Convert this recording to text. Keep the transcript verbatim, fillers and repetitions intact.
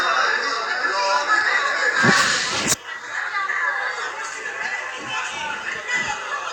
(no speech)